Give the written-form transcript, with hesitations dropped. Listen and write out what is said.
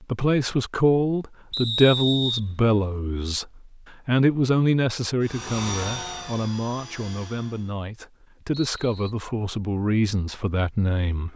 The place was called the Devil's Bellows, and it was only necessary to come there on a March or November night to discover the forcible reasons for that name.